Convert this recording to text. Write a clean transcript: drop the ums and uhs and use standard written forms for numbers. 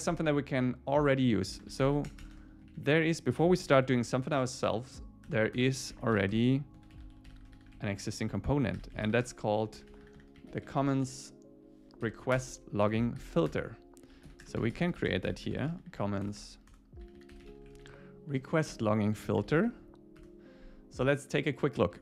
something that we can already use. So there is, before we start doing something ourselves, there is already an existing component, and that's called the comments request logging filter. So we can create that here, comments request logging filter. So let's take a quick look.